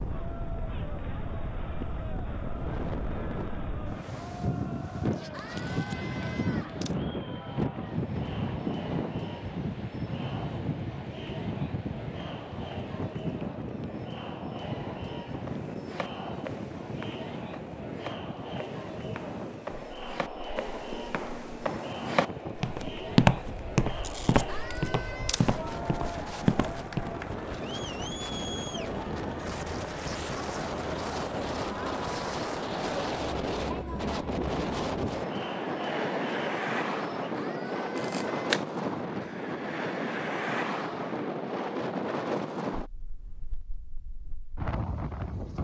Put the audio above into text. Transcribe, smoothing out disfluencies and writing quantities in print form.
(no speech)